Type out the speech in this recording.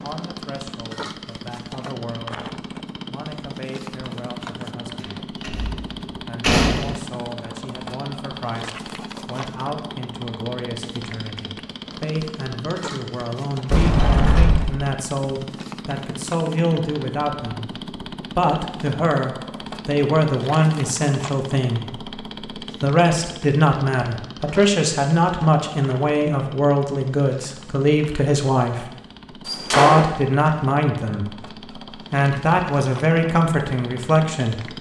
On the threshold of that other world, Monica bade farewell to her husband, and the small soul that she had won for Christ went out into a glorious eternity. Faith and virtue were alone breathing and faith in that soul that could so ill do without them. But to her, they were the one essential thing. The rest did not matter. Patricius had not much in the way of worldly goods to leave to his wife. God did not mind them, and that was a very comforting reflection